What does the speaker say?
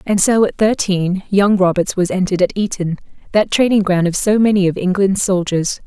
And so at 13, young Roberts was entered at Eton, that training ground of so many of England's soldiers.